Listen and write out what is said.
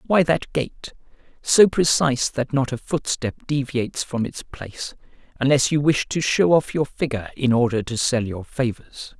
Why that gate, so precise that not a footstep deviates from its place, unless you wish to show off your figure in order to sell your favours?